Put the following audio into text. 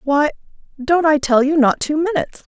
Why, don't I tell you not 2 minutes?